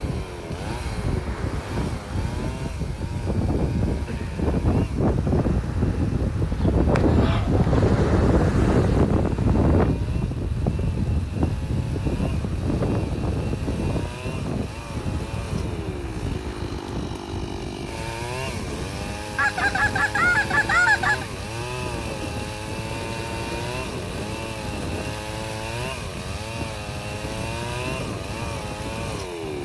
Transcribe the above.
(no speech)